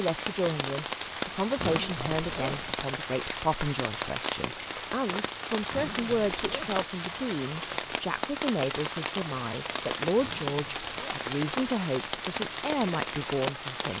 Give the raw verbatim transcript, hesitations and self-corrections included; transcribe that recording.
left the drawing room, the conversation turned again upon the great Popenjoy question, and, from certain words which fell from the Dean, Jack was enabled to surmise that Lord George had reason to hope that an heir might be born to him.